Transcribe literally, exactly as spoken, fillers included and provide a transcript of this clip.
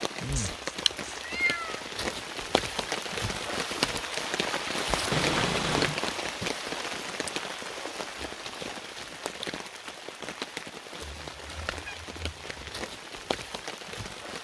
(no speech)